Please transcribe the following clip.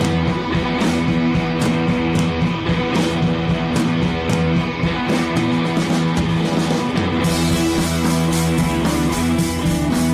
(no speech)